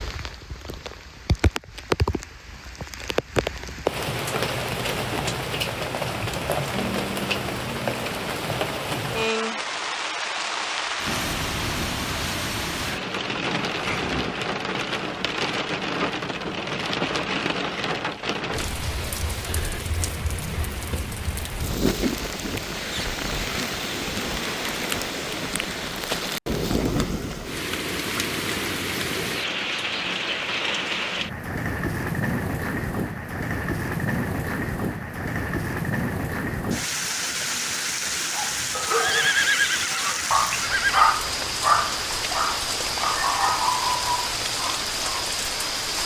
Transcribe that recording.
(no speech)